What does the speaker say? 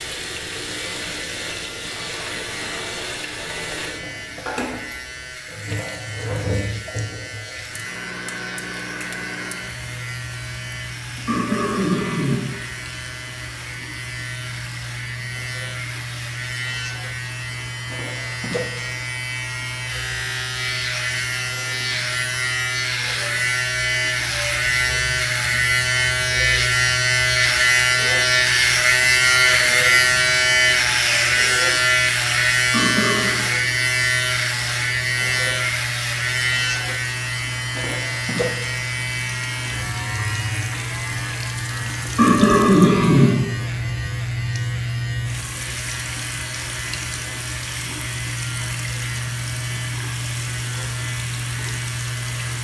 (no speech)